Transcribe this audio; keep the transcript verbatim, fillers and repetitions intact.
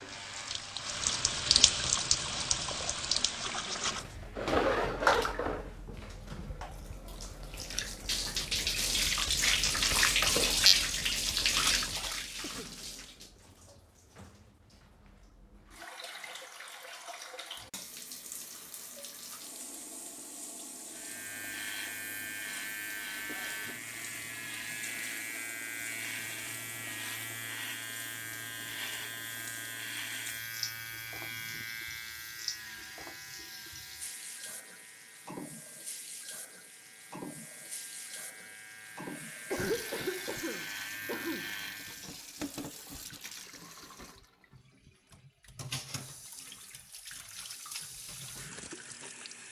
(no speech)